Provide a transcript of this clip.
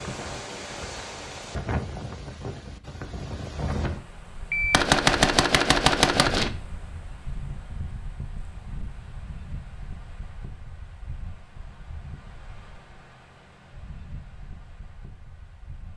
(no speech)